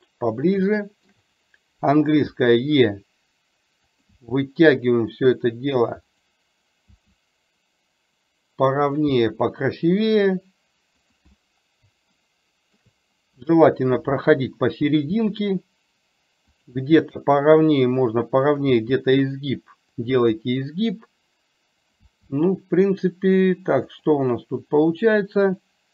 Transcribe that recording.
поближе. Английское Е. Вытягиваем все это дело поровнее, покрасивее. Желательно проходить посерединке. Где-то поровнее, можно поровнее, где-то изгиб. Делайте изгиб. Ну, в принципе, так, что у нас тут получается?